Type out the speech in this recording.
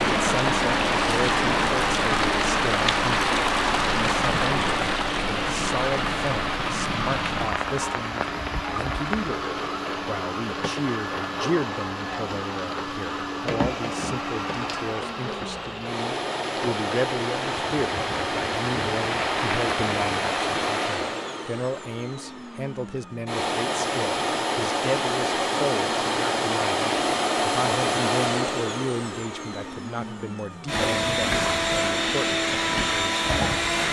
sunset before its reports over the still and the subanger, with solid phalanx, marched off whistling Yankee Doodle, while we cheered and jeered them until they were out of hearing. How all these simple details interested me will be readily understood by anyone who has been long enough since I came. General Ames handled his men with great skill. His deadliest foe could not be mine. If I had been going into a real engagement, I could not have been more deeply invested in the importance of